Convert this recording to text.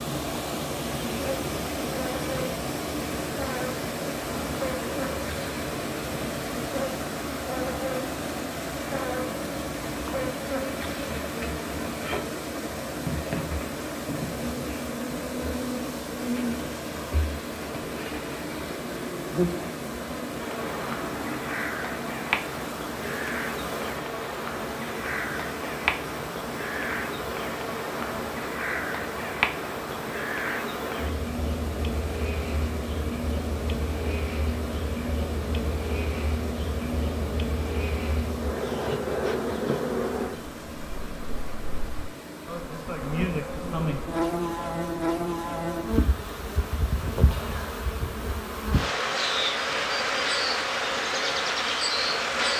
(no speech)